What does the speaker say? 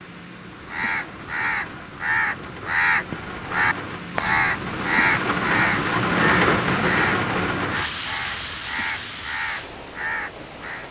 (no speech)